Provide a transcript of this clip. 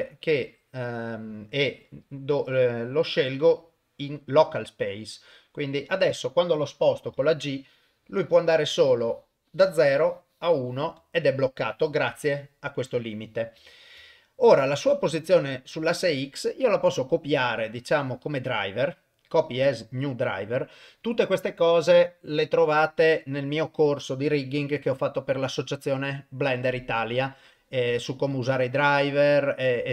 che lo scelgo in local space. Quindi adesso quando lo sposto con la G, lui può andare solo da 0 a 1 ed è bloccato grazie a questo limite. Ora la sua posizione sull'asse X io la posso copiare, diciamo, come driver, copy as new driver. Tutte queste cose le trovate nel mio corso di rigging che ho fatto per l'associazione Blender Italia, su come usare i driver